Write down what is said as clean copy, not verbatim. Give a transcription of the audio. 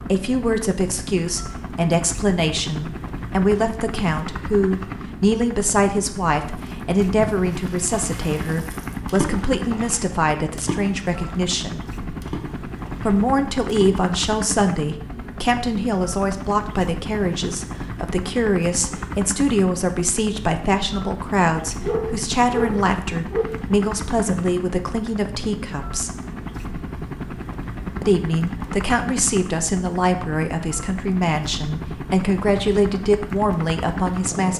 A few words of excuse and explanation, and we left the Count, who, kneeling beside his wife and endeavoring to resuscitate her, was completely mystified at the strange recognition. From morn till eve on Shell Sunday, Campden Hill is always blocked by the carriages of the curious, and studios are besieged by fashionable crowds whose chatter and laughter mingles pleasantly with the clinking of teacups. That evening, the Count received us in the library of his country mansion and congratulated Dick warmly upon his master's